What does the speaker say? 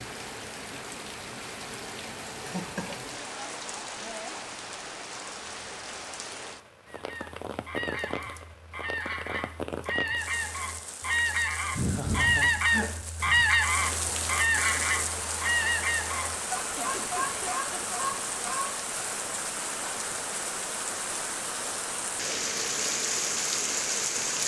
(no speech)